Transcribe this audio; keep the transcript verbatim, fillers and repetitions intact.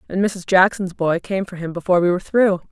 and Missus Jackson's boy came for him before we were through.